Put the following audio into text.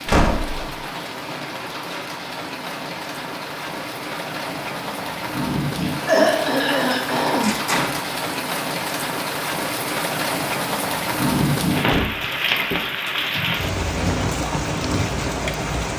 (no speech)